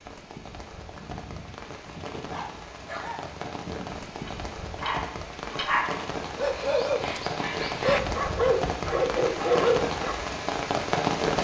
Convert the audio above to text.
(no speech)